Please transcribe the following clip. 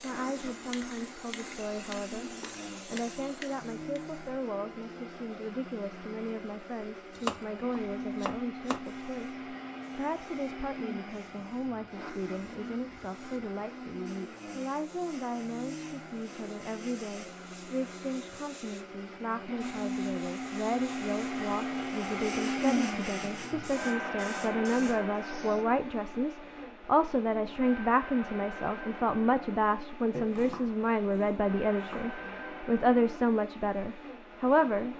My eyes would sometimes tell the story, however, and I fancy that my tearful farewells must have seemed ridiculous to many of my friends, since my going was of my own cheerful choice. Perhaps it is partly because the home life of Sweden is in itself so delightfully unique. Eliza and I managed to see each other every day. We exchanged confidences, laughed and cried together, read, wrote, walked, visited, and studied together. The circumstance that a number of us wore white dresses, also that I shrank back into myself and felt much abashed when some verses of mine were read by the editor, with others so much better. However,